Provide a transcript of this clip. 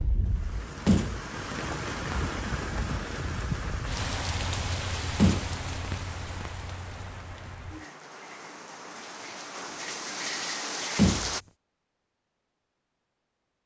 (no speech)